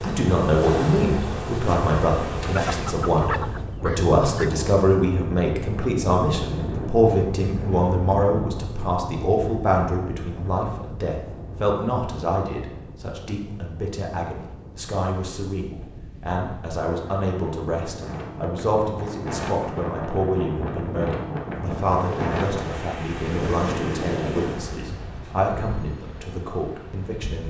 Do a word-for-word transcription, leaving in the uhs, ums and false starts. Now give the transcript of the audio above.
"I do not know what you mean," replied my brother, in accents of wonder. "But to us the discovery we have made completes our mission. The poor victim, who on the morrow was to pass the awful boundary between life and death, felt not, as I did, such deep and bitter agony. The sky was serene, and, as I was unable to rest, I resolved to visit the spot where my poor William had been murdered. My father and the rest of the family being obliged to attend as witnesses, I accompanied them to the court. Conviction